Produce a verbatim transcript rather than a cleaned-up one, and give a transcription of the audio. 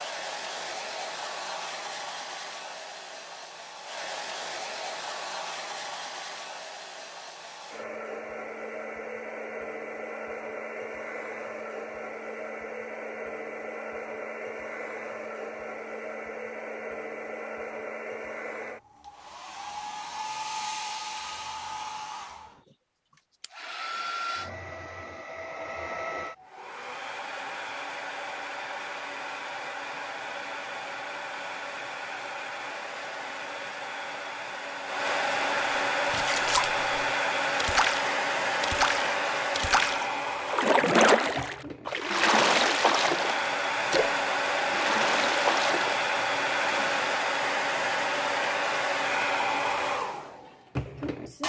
(no speech)